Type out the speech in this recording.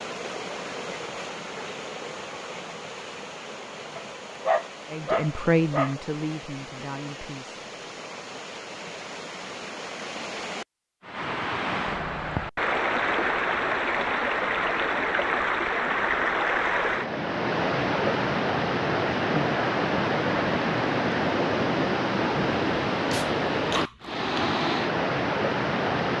Begged and prayed them to leave him to die in peace.